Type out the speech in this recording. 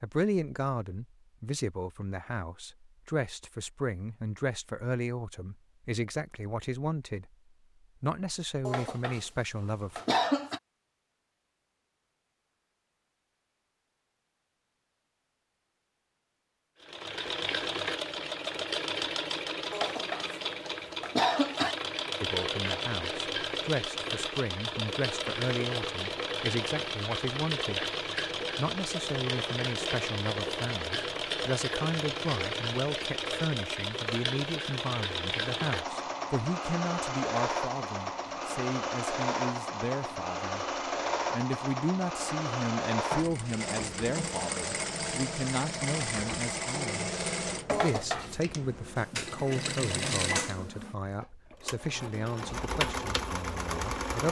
A brilliant garden, visible from the house, dressed for spring and dressed for early autumn, is exactly what is wanted. Not necessarily from any special love of from the house, dressed for spring and dressed for early autumn, is exactly what is wanted. Not necessarily from any special love of flowers, but as a kind of bright and well-kept furnishing of the immediate environment of the house. For he cannot be our Father, save as he is their Father. And if we do not see him and feel him as their Father, we cannot know him as ours. This, taken with the fact that coal codes are encountered high up, sufficiently answers the question.